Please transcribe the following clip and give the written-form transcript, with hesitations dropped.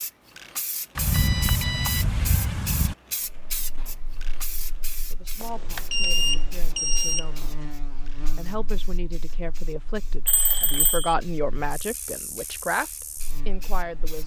The smallpox made its appearance in Sonoma, and helpers were needed to care for the afflicted. "Have you forgotten your magic and witchcraft?" inquired the wizard.